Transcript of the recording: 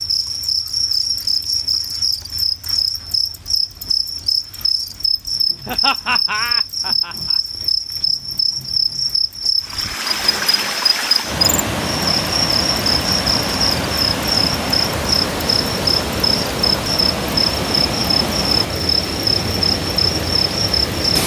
(no speech)